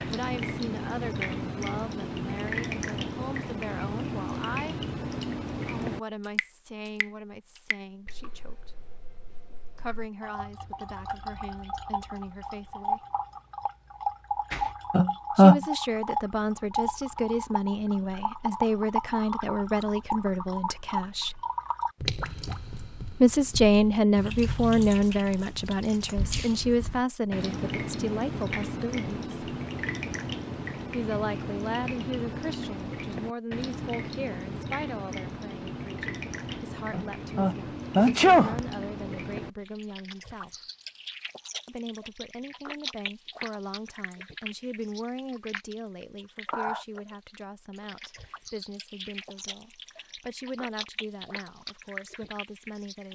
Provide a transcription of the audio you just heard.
But I have seen other girls love and marry and build homes of their own, while oh, what am I saying? What am I saying? She choked, covering her eyes with the back of her hand and turning her face away. She was assured that the bonds were just as good as money anyway, as they were the kind that were readily convertible into cash. Mrs. Jane had never before known very much about interest, and she was fascinated with its delightful possibilities. "He's a likely lad, and he's a Christian, which is more than these folk here, in spite of all their praying and preaching." His heart leapt to his mouth, as if it was none other than the great Brigham Young himself. She had been able to put anything in the bank for a long time, and she had been worrying a good deal lately for fear she would have to draw some out, business had been so dull. But she would not have to do that now, of course, with all this money that